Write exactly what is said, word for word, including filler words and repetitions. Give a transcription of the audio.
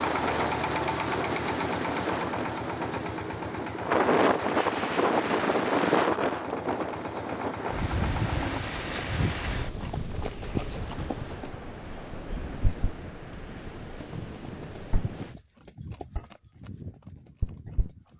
(no speech)